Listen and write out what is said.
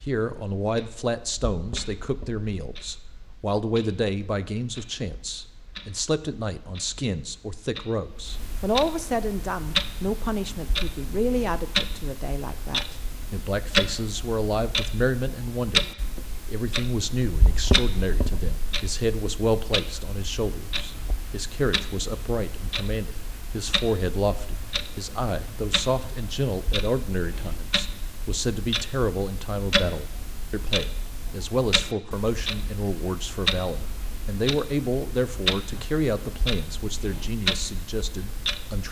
Here, on wide flat stones, they cooked their meals, whiled away the day by games of chance, and slept at night on skins or thick rugs. When all was said and done, no punishment could be really adequate to a day like that. Their black faces were alive with merriment and wonder. Everything was new and extraordinary to them. His head was well placed on his shoulders. His carriage was upright and commanding, his forehead lofty. His eye, though soft and gentle at ordinary times, was said to be terrible in time of battle, their pay, as well as for promotion and rewards for valor. And they were able, therefore, to carry out the plans which their genius suggested